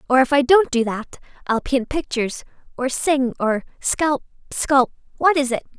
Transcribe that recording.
Or if I don't do that, I'll paint pictures, or sing, or sculpt. What is it?